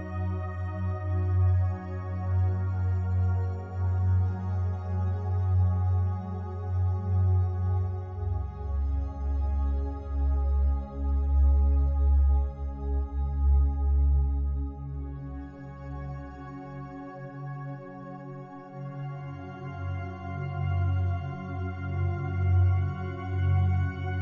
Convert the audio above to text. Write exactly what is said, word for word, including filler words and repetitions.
(no speech)